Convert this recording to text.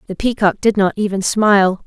The peacock did not even smile.